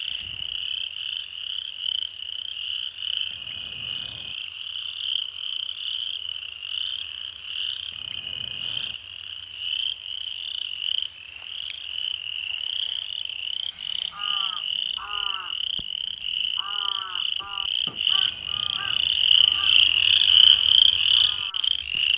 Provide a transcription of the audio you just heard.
(no speech)